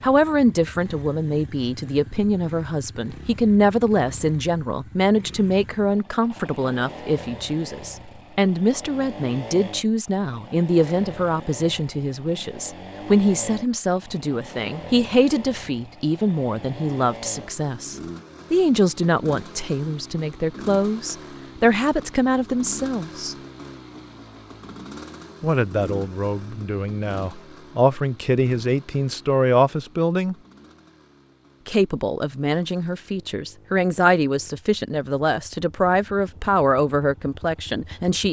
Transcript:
However indifferent a woman may be to the opinion of her husband, he can nevertheless, in general, manage to make her uncomfortable enough if he chooses. And Mr. Redmain did choose now, in the event of her opposition to his wishes. When he set himself to do a thing, he hated defeat even more than he loved success. The angels do not want tailors to make their clothes. Their habits come out of themselves. What had that old rogue been doing now? Offering Kitty his 18-story office building? Capable of managing her features, her anxiety was sufficient nevertheless to deprive her of power over her complexion, and she